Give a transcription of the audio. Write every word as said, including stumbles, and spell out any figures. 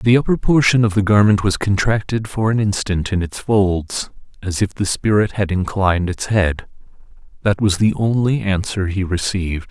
The upper portion of the garment was contracted for an instant in its folds, as if the spirit had inclined its head. That was the only answer he received.